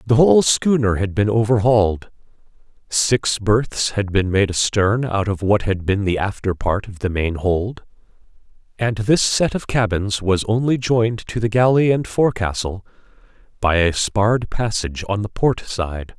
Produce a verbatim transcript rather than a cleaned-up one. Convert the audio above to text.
The whole schooner had been overhauled. Six berths had been made astern out of what had been the after part of the main hold, and this set of cabins was only joined to the galley and forecastle by a sparred passage on the port side.